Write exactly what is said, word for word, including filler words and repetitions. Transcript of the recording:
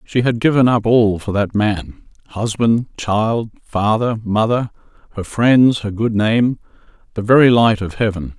She had given up all for that man, husband, child, father, mother, her friends, her good name, the very light of heaven.